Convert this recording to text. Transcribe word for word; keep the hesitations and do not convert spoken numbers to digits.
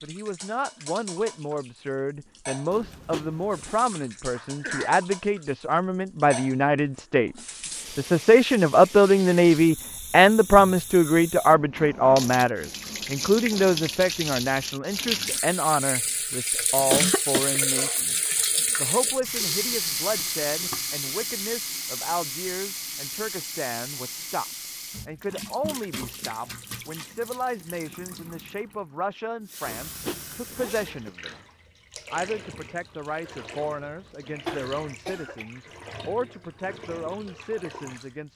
but he was not one whit more absurd than most of the more prominent persons who advocate disarmament by the United States, the cessation of upbuilding the Navy, and the promise to agree to arbitrate all matters, including those affecting our national interests and honor, with all foreign nations. The hopeless and hideous bloodshed and wickedness of Algiers and Turkestan was stopped, and could only be stopped when civilized nations in the shape of Russia and France took possession of them, either to protect the rights of foreigners against their own citizens, or to protect their own citizens against